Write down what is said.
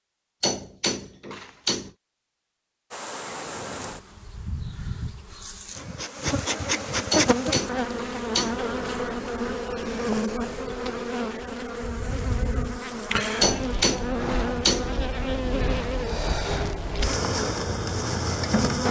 (no speech)